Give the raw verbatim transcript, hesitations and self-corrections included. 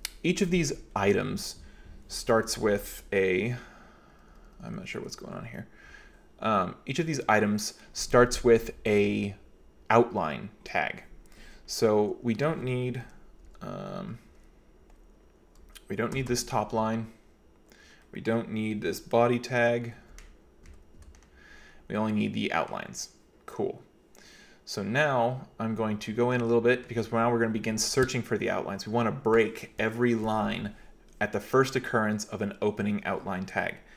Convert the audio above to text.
Each of these items starts with a, I'm not sure what's going on here. Um, each of these items starts with a outline tag. So we don't need, um, we don't need this top line. We don't need this body tag. We only need the outlines. Cool. So now I'm going to go in a little bit because now we're going to begin searching for the outlines. We want to break every line at the first occurrence of an opening outline tag.